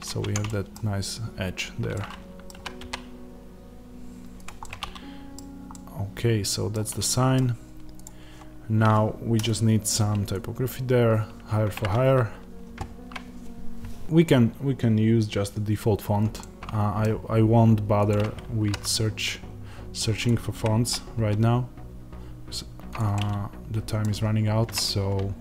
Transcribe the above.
So we have that nice edge there. Okay, so that's the sign. Now we just need some typography there, higher for higher. We can use just the default font. I won't bother with searching for fonts right now. The time is running out, so